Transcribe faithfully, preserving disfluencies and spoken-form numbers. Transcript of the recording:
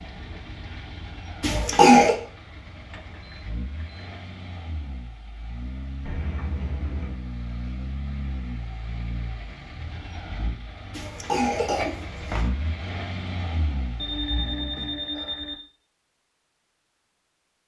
(no speech)